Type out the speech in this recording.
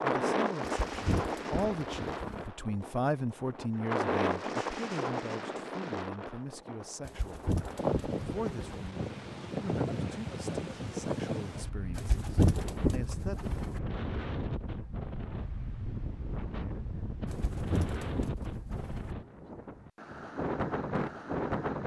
With a single exception, all the children between 5 and 14 years of age appear to have indulged freely in promiscuous sexual conduct. Before this removal, he remembers 2 distinct sexual experiences.